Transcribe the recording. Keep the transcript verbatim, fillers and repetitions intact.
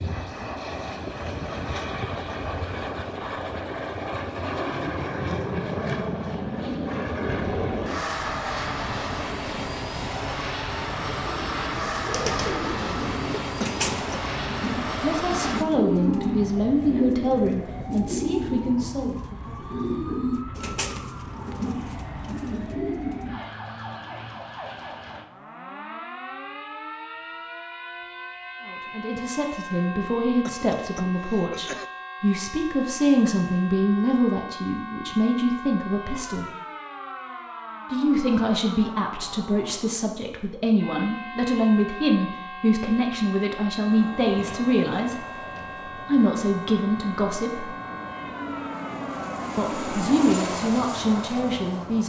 Let us follow him to his lonely hotel room and see if we can solve the puzzle. And intercepted him before he had stepped upon the porch. You speak of seeing something being levelled at you, which made you think of a pistol. Do you think I should be apt to broach this subject with anyone, let alone with him, whose connection with it I shall need days to realise? I'm not so given to gossip. Not presuming too much and cherishing these